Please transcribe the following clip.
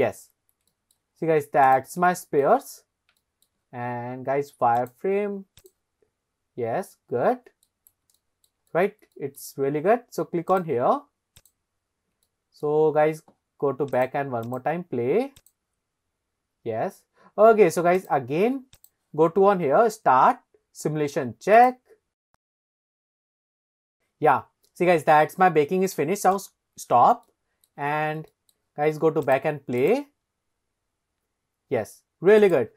Yes. See guys, that's my spares. And guys, wireframe. Yes, good. Right, it's really good. So click on here. So guys, go to back and one more time play. Yes. Okay, so guys, again go to on here, start simulation check. Yeah, see guys, that's my baking is finished. Now stop and guys, go to back and play. Yes, really good.